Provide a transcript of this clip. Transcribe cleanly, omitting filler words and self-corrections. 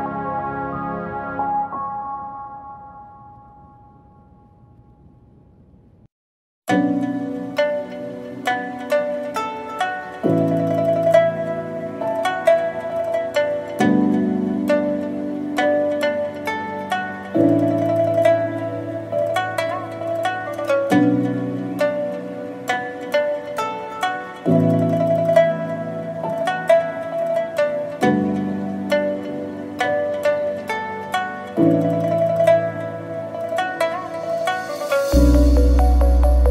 (no speech)